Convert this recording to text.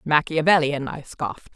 Machiavellian, I scoffed.